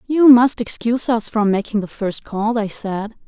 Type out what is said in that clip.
You must excuse us from making the first call, they said.